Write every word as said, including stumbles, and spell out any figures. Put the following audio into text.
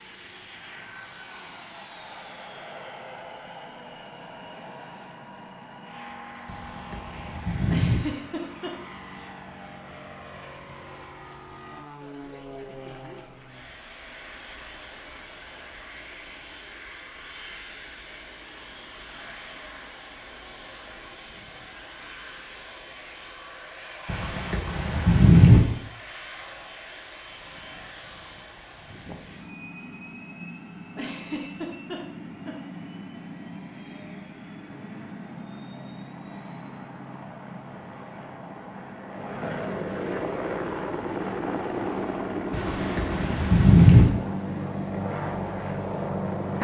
(no speech)